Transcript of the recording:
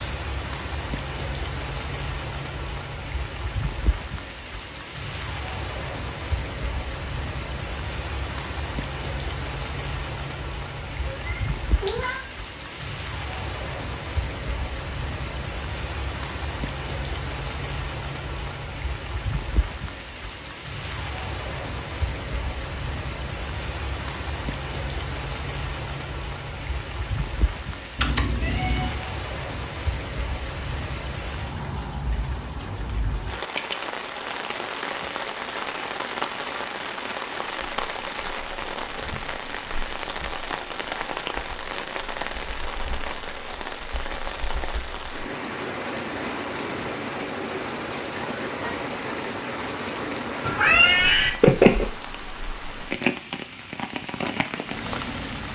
(no speech)